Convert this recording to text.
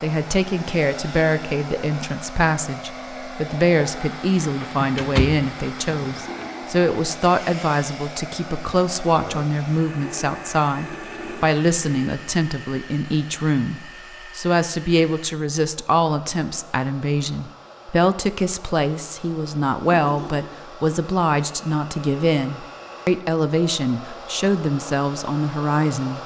They had taken care to barricade the entrance passage, but the bears could easily find a way in if they chose, so it was thought advisable to keep a close watch on their movements outside by listening attentively in each room, so as to be able to resist all attempts at invasion. Bell took his place. He was not well, but was obliged not to give in. Great elevation showed themselves on the horizon.